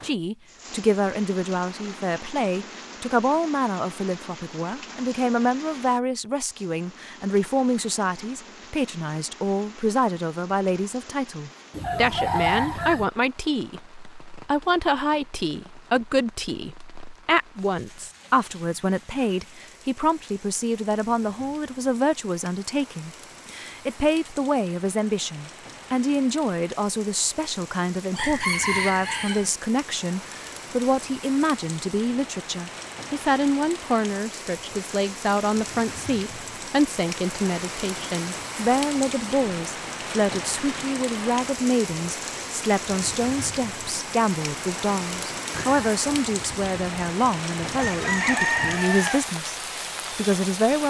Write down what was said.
She, to give her individuality fair play, took up all manner of philanthropic work and became a member of various rescuing and reforming societies, patronized or presided over by ladies of title. Dash it, man, I want my tea. I want a high tea, a good tea, at once. Afterwards, when it paid, he promptly perceived that upon the whole it was a virtuous undertaking. It paved the way of his ambition, and he enjoyed also the special kind of importance he derived from this connection with what he imagined to be literature. He sat in one corner, stretched his legs out on the front seat, and sank into meditation. Bare-legged boys flirted sweetly with ragged maidens, slept on stone steps, gambled with dolls. However, some dukes wear their hair long, and the fellow indubitably knew his business, because it is very well